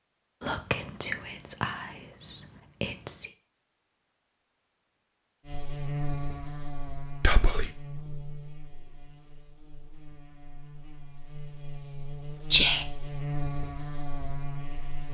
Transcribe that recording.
Look into its eyes. It sees J